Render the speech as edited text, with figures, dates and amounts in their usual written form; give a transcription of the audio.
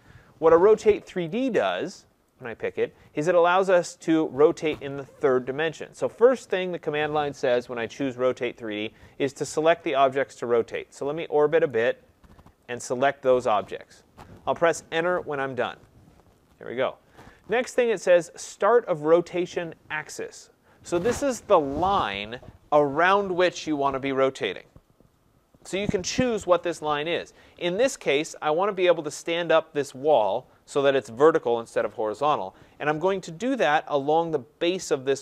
What a rotate 3D does, when I pick it, is it allows us to rotate in the third dimension. So first thing the command line says when I choose rotate 3D is to select the objects to rotate. So let me orbit a bit and select those objects. I'll press enter when I'm done. There we go. Next thing it says start of rotation axis. So this is the line around which you want to be rotating. So you can choose what this line is. In this case, I want to be able to stand up this wall so that it's vertical instead of horizontal. And I'm going to do that along the base of this